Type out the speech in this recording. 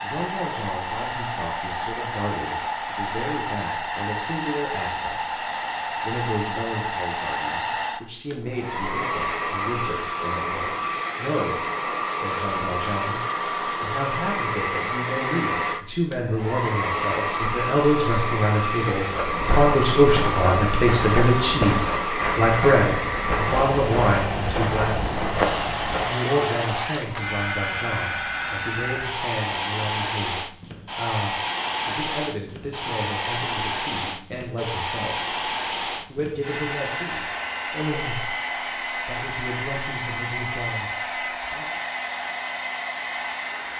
One more guard found himself in a sort of garden with a very vast and of singular aspect, one of those melancholy gardens which seem made to be open in winter and at night. "No," said Jean Valjean, "and how happens it that you know me?" The two men were warming themselves with their elbows resting on a table upon which Fauchelevent had placed a bit of cheese, black bread, a bottle of wine, and 2 glasses. And the old man was saying to Jean Valjean, as he laid his hand on the table: "Ah! it is evident that this man has acted with a key, and like himself." "Who had given him that key?" "Oh! that would be a blessing to Heavenly Father."